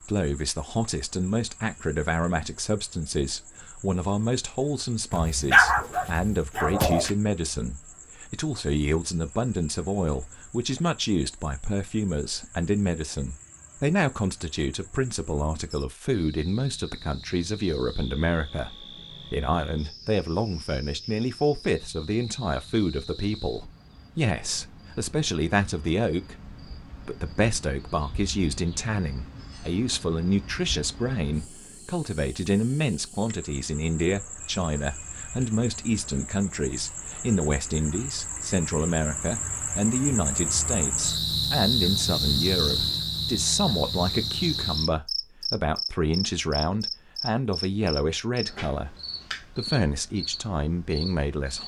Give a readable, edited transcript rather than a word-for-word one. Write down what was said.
Clove is the hottest and most acrid of aromatic substances, one of our most wholesome spices, and of great use in medicine. It also yields an abundance of oil, which is much used by perfumers and in medicine. They now constitute a principal article of food in most of the countries of Europe and America. In Ireland, they have long furnished nearly 4/5 of the entire food of the people. Yes, especially that of the oak. But the best oak bark is used in tanning, a useful and nutritious grain, cultivated in immense quantities in India, China, and most eastern countries, in the West Indies, Central America, and the United States, and in southern Europe. It is somewhat like a cucumber, about 3 inches round, and of a yellowish red colour, the furnace each time being made less